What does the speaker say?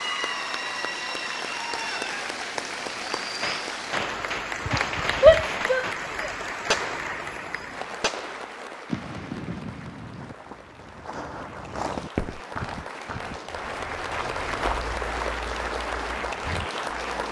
(no speech)